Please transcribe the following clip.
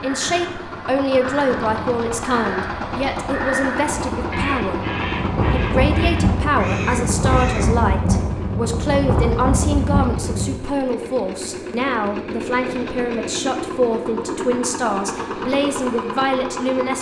In shape, only a globe like all its kind, yet it was invested with power. It radiated power as a star does light, was clothed in unseen garments of supernal force. Now, the flanking pyramids shot forth into twin stars, blazing with violet luminescence.